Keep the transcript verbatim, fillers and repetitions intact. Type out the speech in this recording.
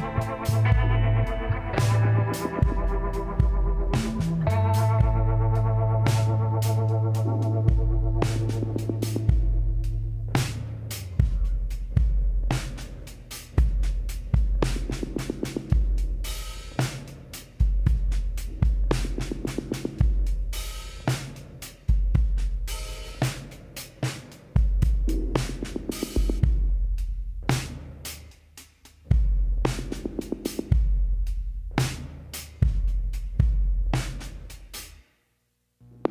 (no speech)